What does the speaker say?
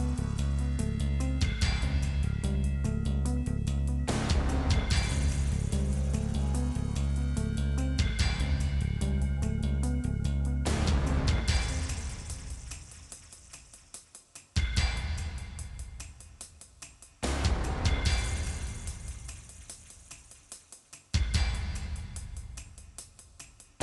(no speech)